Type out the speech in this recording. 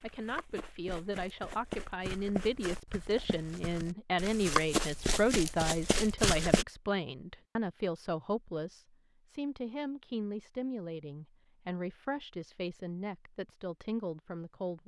I cannot but feel that I shall occupy an invidious position at any rate, Miss Brodie's eyes, until I have explained. Anna feels so hopeless seemed to him keenly stimulating, and refreshed his face and neck that still tingled from the cold